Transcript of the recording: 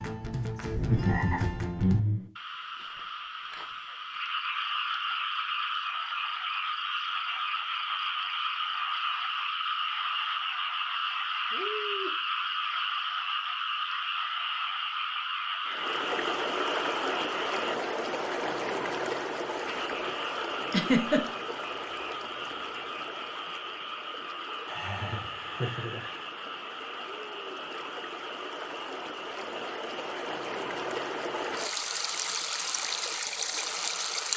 (no speech)